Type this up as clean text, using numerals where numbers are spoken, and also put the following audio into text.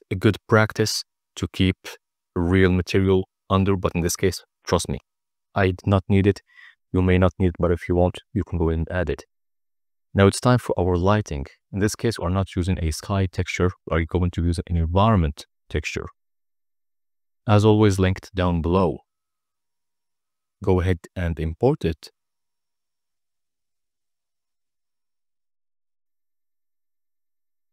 a good practice to keep real material under, but in this case, trust me, I did not need it. You may not need it, but if you want, you can go ahead and add it. Now it's time for our lighting. In this case, we're not using a sky texture. We're going to use an environment texture. As always, linked down below. Go ahead and import it.